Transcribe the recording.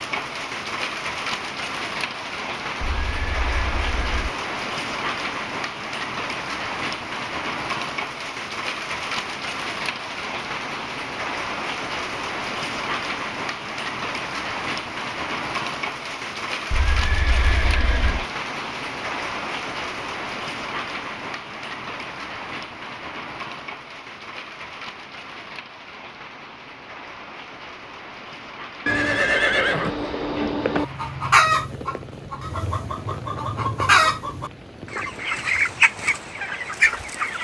(no speech)